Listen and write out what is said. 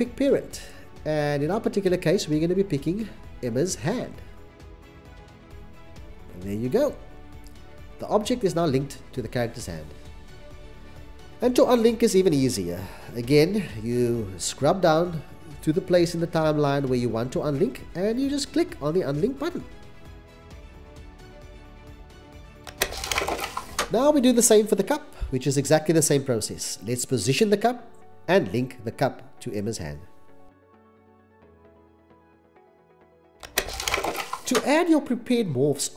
pick parent. And in our particular case, we're going to be picking Emma's hand. And there you go. The object is now linked to the character's hand. And to unlink is even easier. Again, you scrub down to the place in the timeline where you want to unlink, and you just click on the unlink button. Now we do the same for the cup, which is exactly the same process. Let's position the cup and link the cup to Emma's hand. To add your prepared morphs